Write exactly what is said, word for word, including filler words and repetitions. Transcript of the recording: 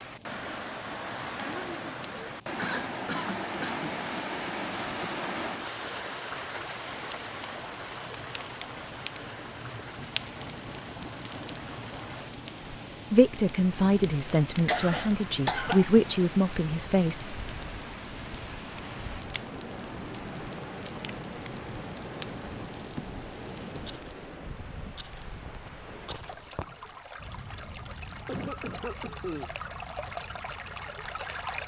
Victor confided his sentiments to a handkerchief with which he was mopping his face.